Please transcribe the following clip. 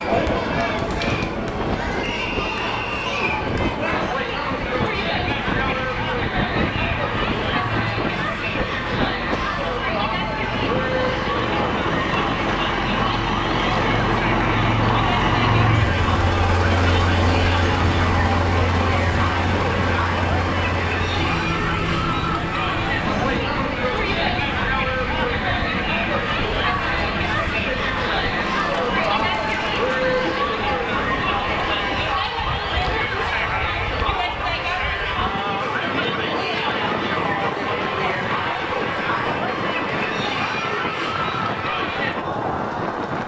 (no speech)